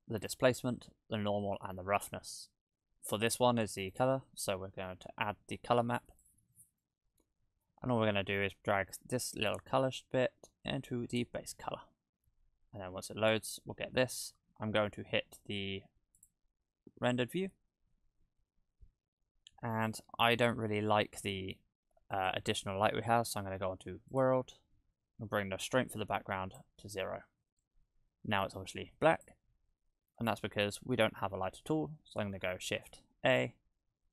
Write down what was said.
the displacement, the normal, and the roughness. For this one is the color, so we're going to add the color map. And all we're going to do is drag this little color bit into the base color. And then once it loads, we'll get this. I'm going to hit the rendered view. And I don't really like the additional light we have, so I'm going to go onto world and bring the strength for the background to 0. Now it's obviously black, and that's because we don't have a lighter tool, so I'm going to go Shift A,